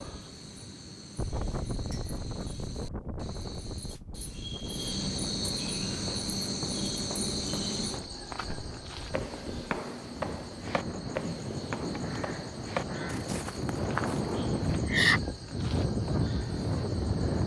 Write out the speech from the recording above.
(no speech)